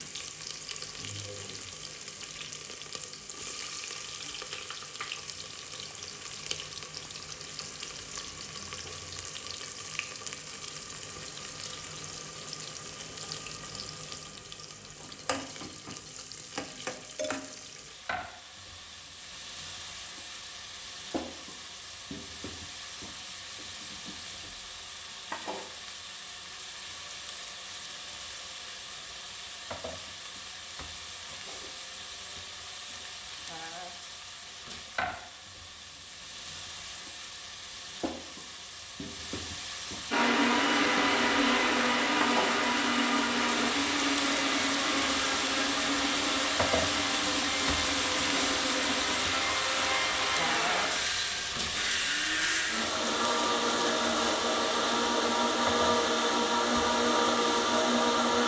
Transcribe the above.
(no speech)